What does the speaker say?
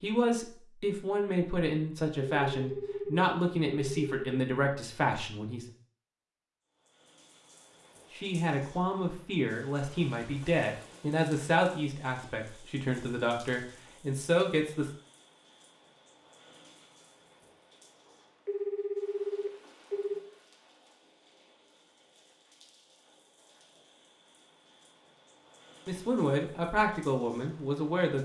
He was, if one may put it in such a fashion, not looking at Miss Seyffert in the directest fashion when he... She had a qualm of fear lest he might be dead, and has a southeast aspect, she turned to the doctor, and so gets the... Miss Winwood, a practical woman, was aware that